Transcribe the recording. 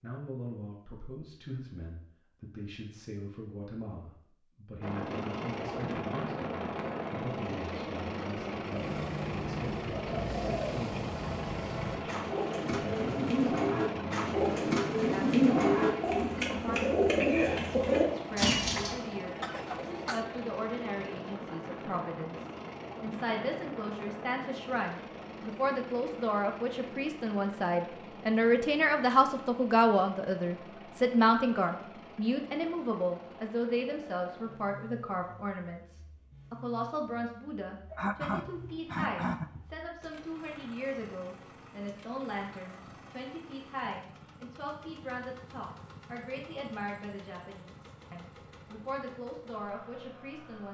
Now Bolivar proposed to his men that they should sail for Guatemala, but he expected not to do it for a couple of years while he rested in Mexico and extended spread over the earth, left to the ordinary agencies of Providence. Inside this enclosure stands a shrine, before the closed door of which a priest on one side, and a retainer of the house of Tokugawa on the other, sit mounting guard, mute and immovable, as though they themselves were part of the carved ornaments. A colossal bronze Buddha, 22 feet high, set up some 200 years ago, and a stone lantern, 20 feet high and 12 feet round at the top, are greatly admired by the Japanese. Before the closed door of which a priest on one